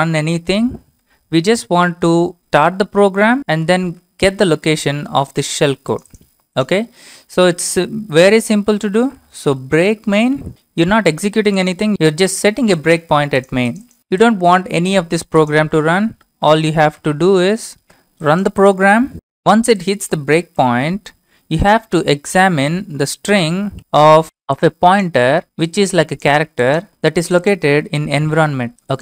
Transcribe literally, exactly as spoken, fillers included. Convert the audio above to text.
run anything. We just want to start the program and then get the location of the shell code. Okay, so it's very simple to do. So break main, you're not executing anything, you're just setting a breakpoint at main. You don't want any of this program to run. All you have to do is run the program. Once it hits the breakpoint, you have to examine the string of, of a pointer, which is like a character that is located in environment. Okay,